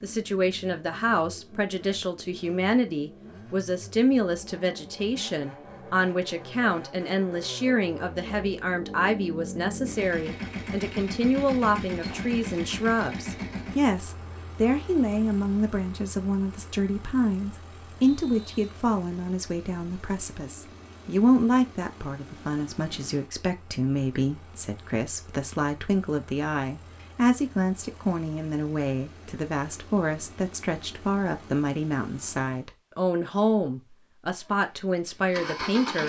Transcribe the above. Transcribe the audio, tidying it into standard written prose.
The situation of the house, prejudicial to humanity, was a stimulus to vegetation, on which account an endless shearing of the heavy-armed ivy was necessary, and a continual lopping of trees and shrubs. Yes, there he lay among the branches of one of the sturdy pines, into which he had fallen on his way down the precipice. "You won't like that part of the fun as much as you expect to, maybe," said Chris, with a sly twinkle of the eye, as he glanced at Corny and then away to the vast forest that stretched far up the mighty mountain's side. "Own home, a spot to inspire the painter